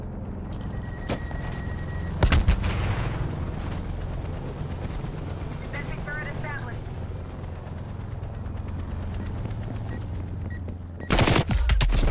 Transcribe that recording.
(no speech)